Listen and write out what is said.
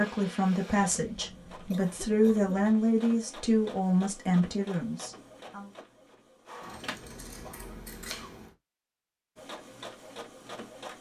directly from the passage, but through the landlady's 2 almost empty rooms.